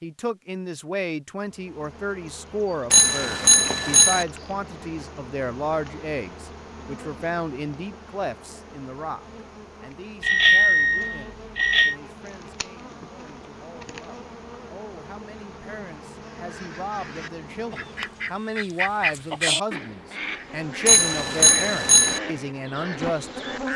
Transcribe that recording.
He took in this way 20 or 30 score of the birds, besides quantities of their large eggs, which were found in deep clefts in the rock, and these he carried with him. When his friends came in the morning to haul them up. Oh, how many parents has he robbed of their children? How many wives of their husbands, and children of their parents? Raising an unjust